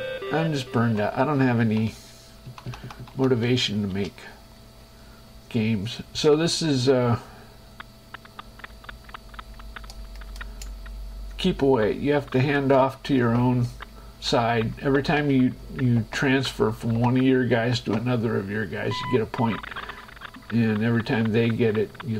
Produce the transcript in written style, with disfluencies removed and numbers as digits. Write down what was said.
I'm just burned out. I don't have any motivation to make games. So this is keep away. You have to hand off to your own side. Every time you transfer from one of your guys to another of your guys, you get a point. And every time they get it, you